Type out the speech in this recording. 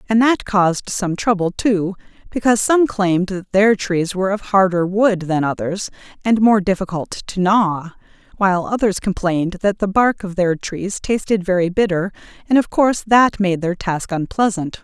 And that caused some trouble, too, because some claimed that their trees were of harder wood than others and more difficult to gnaw, while others complained that the bark of their trees tasted very bitter, and of course that made their task unpleasant.